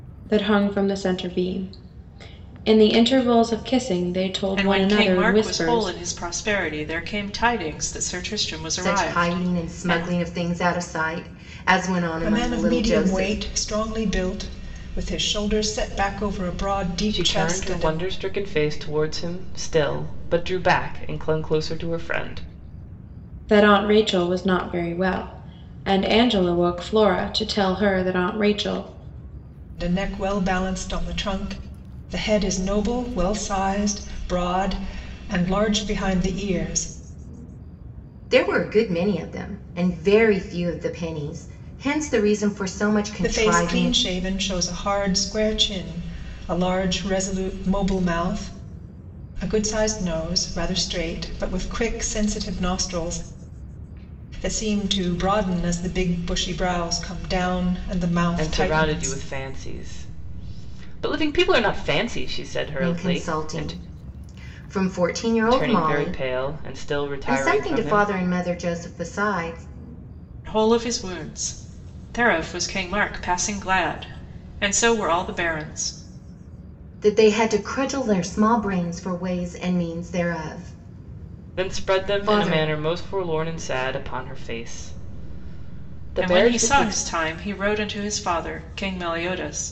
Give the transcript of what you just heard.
that hung from the center beam. In the intervals of kissing, they told one another in whispers. And when King Mark was whole in his prosperity, there came tidings that Sir Tristram was arrived. Such hiding and smuggling of things out of sight, as went on among the little Joseph. A man of medium weight, strongly built, with his shoulders set back over a broad, deep chest. She turned her wonder-stricken face towards him still, but drew back and clung closer to her friend. That Aunt Rachel was not very well, and Angela woke Flora to tell her that Aunt Rachel, the neck well balanced on the trunk, the head is noble, well-sized, broad, and large behind the ears. There were a good many of them, and very few of the pennies, hence the reason for so much contriving. The face clean-shaven shows a hard, square chin, a large, resolute, mobile mouth, a good-sized nose, rather straight, but with quick, sensitive nostrils that seem to broaden as the big, bushy brows come down and the mouth tightens. And surrounded you with fancies. But living people are not fancy, she said hurriedly. And consulting. From 14-year-old Molly, turning very pale and still retiring and something to father and mother Joseph besides. Whole of his wounds. Thereof was King Mark passing glad, and so were all the barons. That they had to cudgel their small brains for ways and means thereof. Then spread them in a manner most forlorn and sad upon her face. And when he saw his time, he rode unto his father, King Meliodas,